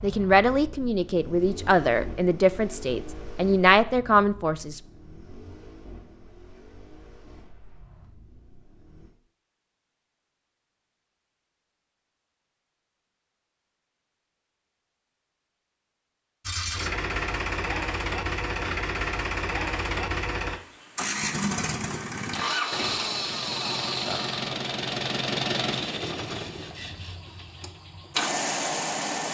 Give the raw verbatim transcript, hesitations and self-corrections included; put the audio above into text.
They can readily communicate with each other in the different states and unite their common forces.